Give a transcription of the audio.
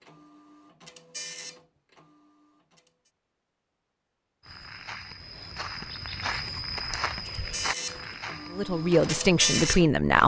Little real distinction between them now.